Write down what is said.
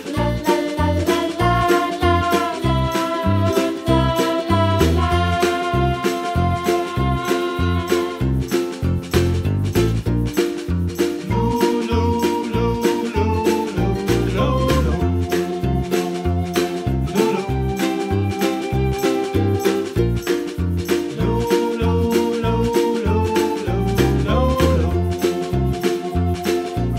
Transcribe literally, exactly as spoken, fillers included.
(no speech)